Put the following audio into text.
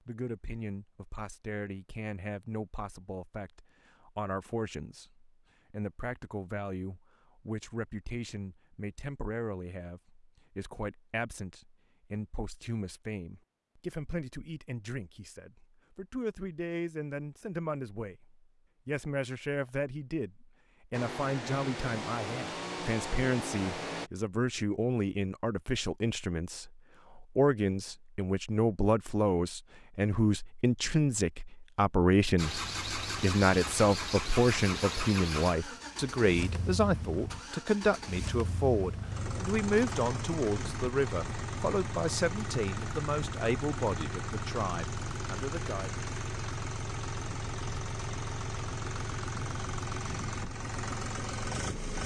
the good opinion of posterity can have no possible effect on our fortunes, and the practical value which reputation may temporarily have is quite absent in posthumous fame. "Give him plenty to eat and drink," he said, "for 2 or 3 days, and then send him on his way." "Yes, Master Sheriff, that he did, and a fine jolly time I had." Transparency is a virtue only in artificial instruments, organs in which no blood flows, and whose intrinsic operation is not itself a portion of human life. Agreed, as I thought, to conduct me to a ford, and we moved on towards the river, followed by 17 of the most able-bodied of the tribe, under the guidance.